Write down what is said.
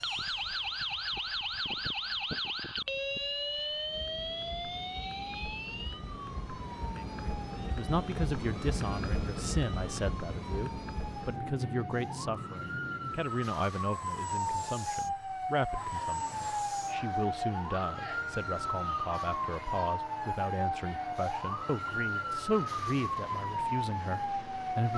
It was not because of your dishonor and your sin I said that of you, but because of your great suffering. Katerina Ivanovna is in consumption, rapid consumption. She will soon die, said Raskolnikov after a pause, without answering the question. So grieved at my refusing her. And it